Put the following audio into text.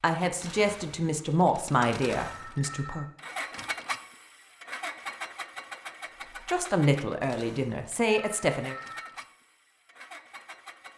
I have suggested to Mr. Moss, my dear, Mr. Park. Just a little early dinner, say at Stephanie.